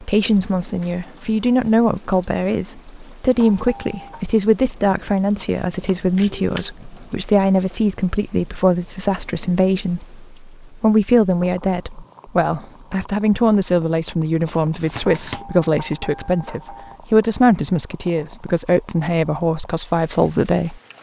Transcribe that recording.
"Patience, monseigneur, for you do not know what Colbert is. Study him quickly. It is with this dark financier as it is with meteors, which the eye never sees completely before the disastrous invasion. When we feel them, we are dead." "Well, after having torn the silver lace from the uniforms of his Swiss, because lace is too expensive, he will dismount his musketeers, because oats and hay of a horse cost 5 sols a day.